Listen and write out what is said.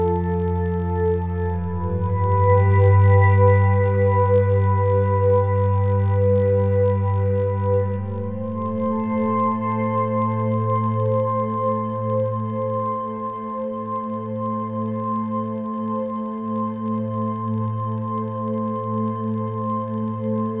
(no speech)